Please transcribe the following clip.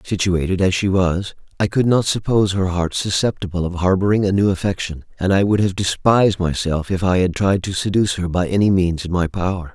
Situated as she was, I could not suppose her heart susceptible of harboring a new affection, and I would have despised myself if I had tried to seduce her by any means in my power.